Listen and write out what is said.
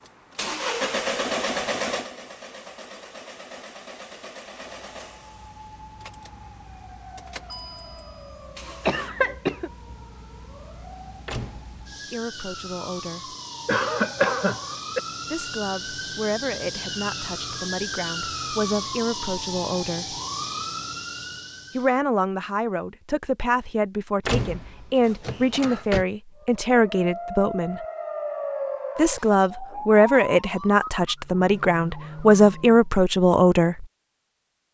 Irreproachable odor. This glove, wherever it had not touched the muddy ground, was of irreproachable odor. He ran along the high road, took the path he had before taken, and, reaching the ferry, interrogated the boatman. This glove, wherever it had not touched the muddy ground, was of irreproachable odor.